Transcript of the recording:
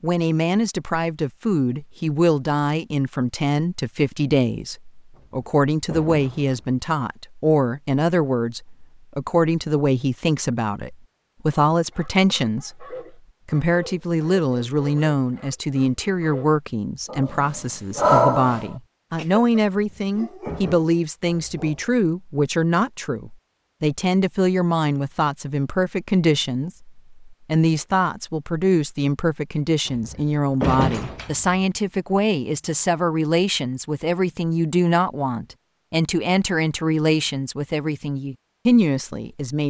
When a man is deprived of food, he will die in from 10 to 50 days, according to the way he has been taught, or, in other words, according to the way he thinks about it. With all its pretensions, comparatively little is really known as to the interior workings and processes of the body. Not knowing everything, he believes things to be true which are not true. They tend to fill your mind with thoughts of imperfect conditions, and these thoughts will produce the imperfect conditions in your own body. The scientific way is to sever relations with everything you do not want, and to enter into relations with everything you continuously is made